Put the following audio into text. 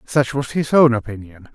Such was his own opinion.